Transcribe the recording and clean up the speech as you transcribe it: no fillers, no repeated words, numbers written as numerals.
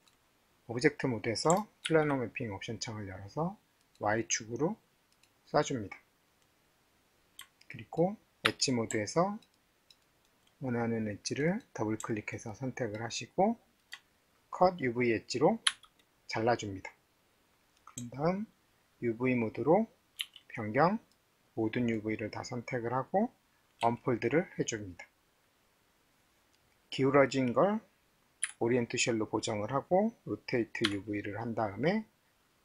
오브젝트 모드에서 플래너 매핑 옵션 창을 열어서 Y축으로 쏴줍니다. 그리고 엣지 모드에서 원하는 엣지를 더블 클릭해서 선택을 하시고 컷 UV 엣지로 잘라줍니다. 그런 다음 UV 모드로 변경, 모든 UV를 다 선택을 하고 언폴드를 해줍니다. 기울어진 걸 오리엔트 쉘로 보정을 하고 로테이트 UV를 한 다음에